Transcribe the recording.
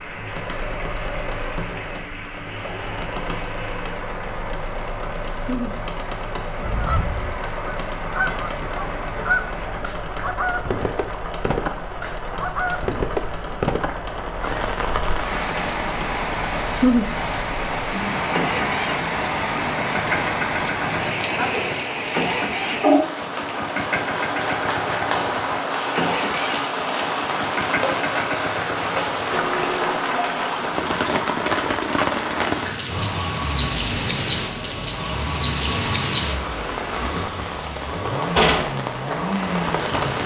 (no speech)